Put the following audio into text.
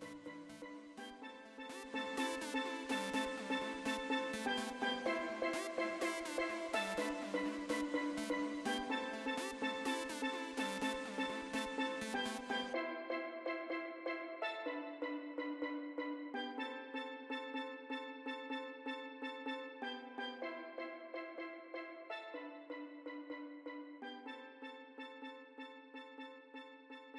(no speech)